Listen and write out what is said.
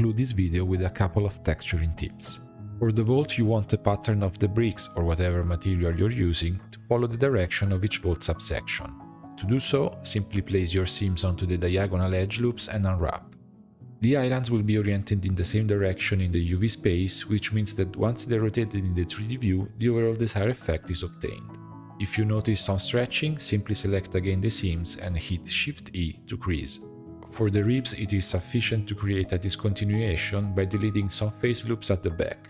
conclude this video with a couple of texturing tips. For the vault, you want the pattern of the bricks or whatever material you're using to follow the direction of each vault subsection. To do so, simply place your seams onto the diagonal edge loops and unwrap. The islands will be oriented in the same direction in the UV space, which means that once they're rotated in the 3D view, the overall desired effect is obtained. If you notice some stretching, simply select again the seams and hit Shift-E to crease. For the ribs, it is sufficient to create a discontinuation by deleting some face loops at the back.